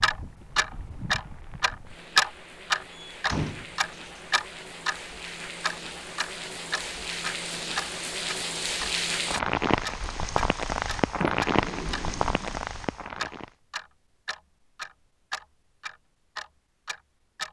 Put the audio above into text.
(no speech)